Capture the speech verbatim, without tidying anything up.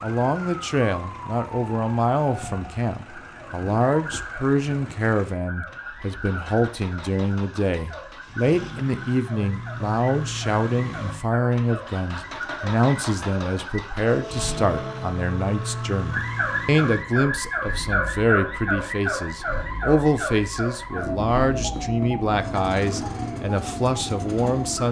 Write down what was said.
Along the trail, not over a mile from camp, a large Persian caravan has been halting during the day. Late in the evening, loud shouting and firing of guns announces them as prepared to start on their night's journey. Gained a glimpse of some very pretty faces, oval faces with large, dreamy black eyes and a flush of warm sun.